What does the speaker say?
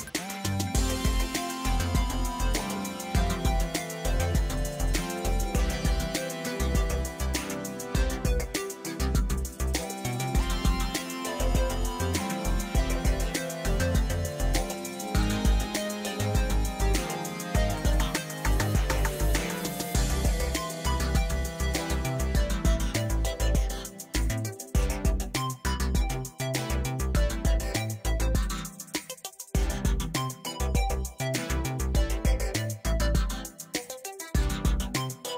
(no speech)